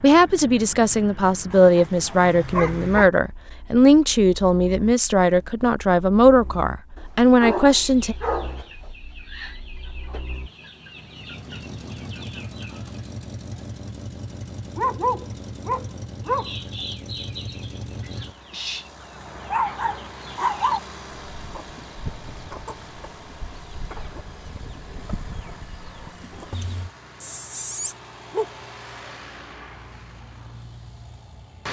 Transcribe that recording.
We happened to be discussing the possibility of Miss Rider committing the murder, and Ling Chu told me that Miss Rider could not drive a motor car. And when I questioned him,